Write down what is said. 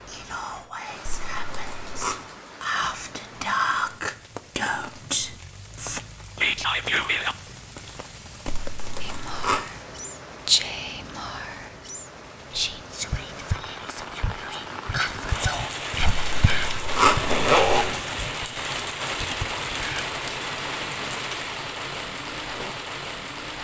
It always happens after dark. Don't. Anytime you will. Mars. J. Mars. She's waiting for you, so you